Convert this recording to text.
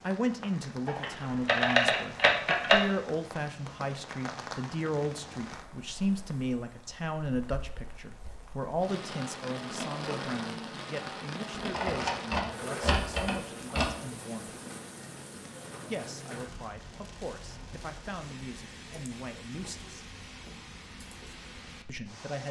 I went into the little town of Wandsworth, the queer, old-fashioned high street, the dear old street, which seems to me like a town in a Dutch picture, where all the tints are of a somber brown, yet in which there is, nevertheless, so much light and warmth. Yes, I replied, of course, if I found the music in any way a nuisance. That I had